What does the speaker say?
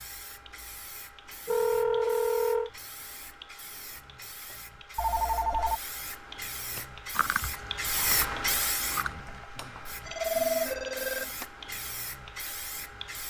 (no speech)